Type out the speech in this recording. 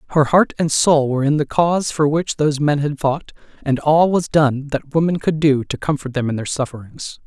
Her heart and soul were in the cause for which those men had fought, and all was done that woman could do to comfort them in their sufferings.